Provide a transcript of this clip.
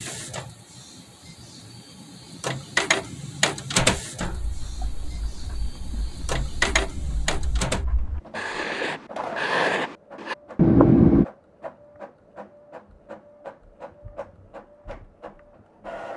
(no speech)